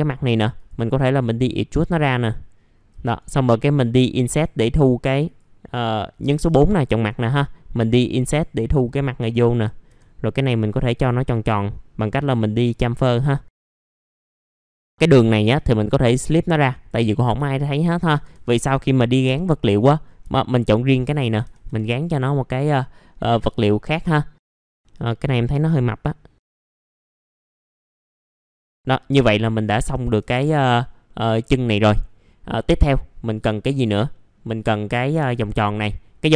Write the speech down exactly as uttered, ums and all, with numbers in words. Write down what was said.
cái mặt này nè, mình có thể là mình đi extrude nó ra nè. Đó, xong rồi cái mình đi insert để thu cái uh, nhấn số bốn này chọn mặt nè ha. Mình đi insert để thu cái mặt này vô nè. Rồi cái này mình có thể cho nó tròn tròn bằng cách là mình đi chamfer ha. Cái đường này á thì mình có thể slip nó ra, tại vì cũng không ai thấy hết ha. Vì sau khi mà đi gán vật liệu á, mà mình chọn riêng cái này nè, mình gán cho nó một cái uh, uh, vật liệu khác ha. Uh, cái này em thấy nó hơi mập á. Đó, như vậy là mình đã xong được cái uh, uh, chân này rồi. Uh, tiếp theo mình cần cái gì nữa? Mình cần cái uh, vòng tròn này. Cái